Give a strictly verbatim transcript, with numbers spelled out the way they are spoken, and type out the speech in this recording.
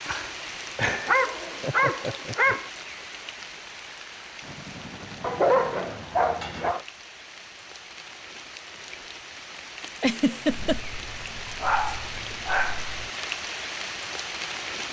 (no speech)